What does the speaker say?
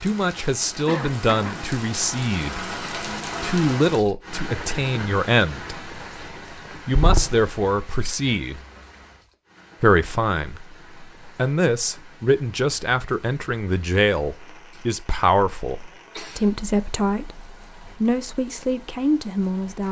Too much has still been done to recede, too little to attain your end. You must therefore proceed. Very fine. And this, written just after entering the jail, is powerful. Tempt his appetite. No sweet sleep came to him on his